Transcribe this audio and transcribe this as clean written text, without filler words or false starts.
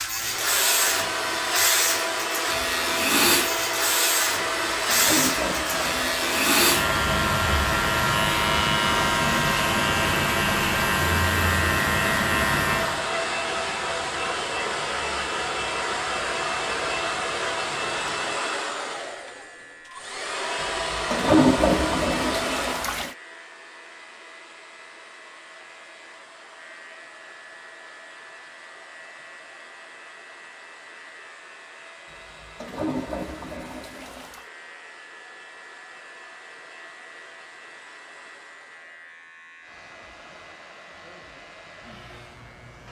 (no speech)